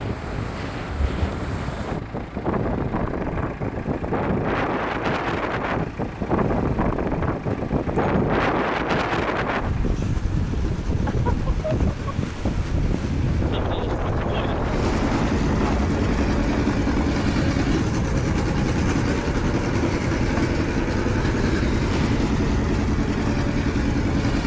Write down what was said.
(no speech)